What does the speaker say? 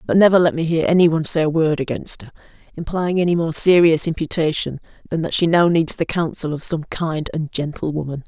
but never let me hear anyone say a word against her, implying any more serious imputation than that she now needs the counsel of some kind and gentle woman.